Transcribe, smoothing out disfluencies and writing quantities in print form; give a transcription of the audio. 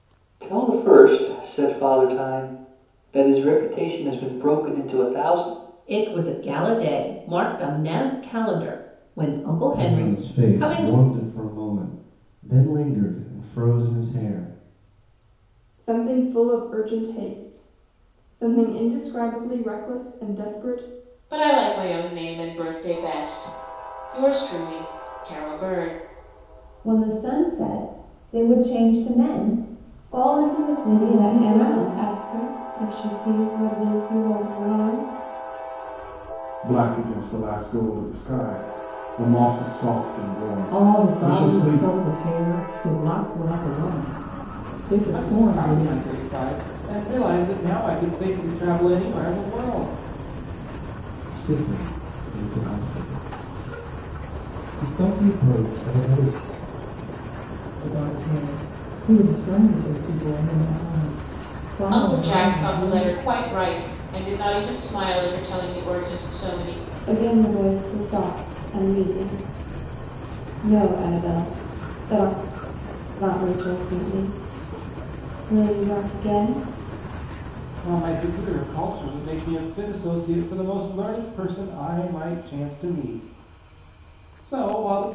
Tell the first, said Father Time, that his reputation has been broken into 1,000. It was a gala day, marked on Nan's calendar, when Uncle Henry, his face warmed it for a moment, then lingered and froze in his hair. Something full of urgent haste. Something indescribably reckless and desperate. But I like my own name and birthday best. Yours truly, Carol Bird. When the sun set, they would change to men, fall into the city, and Anna and ask her if she sees what it is you hold in her arms. Black against the last gold of the sky. The moss is soft and warm. All the flowers were covered with hair, his locks were like his arms. It was torn on the countryside, and realized that now I could safely travel anywhere in the world. Stiffly, he took on something. He felt the approach of a voice. The dark hair. He was a stranger to the people in that time. Uncle Jack thought the letter quite right, and did not even smile at her telling the organist so many. Again the voice was soft and meeting. No, Annabelle, said Aunt Rachel faintly. Will you work again? Well, my particular culture would make me a fit associate for the most learned person I might chance to meet. So, while